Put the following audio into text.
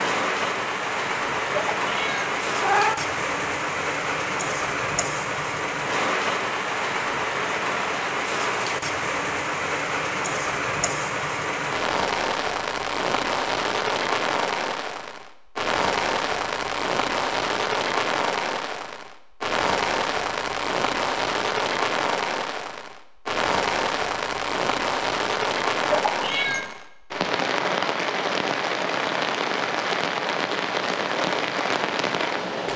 (no speech)